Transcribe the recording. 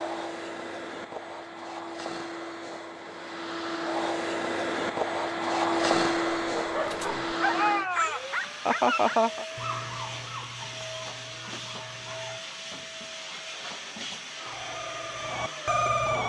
(no speech)